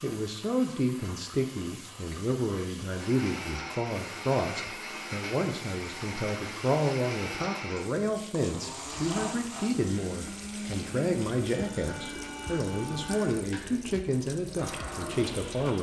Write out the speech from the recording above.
It was so deep and sticky and liberated diluted with frost that once I was compelled to crawl along the top of a rail fence 200 feet and more and drag my jackass. And only this morning, 2 chickens and a duck were chased a farm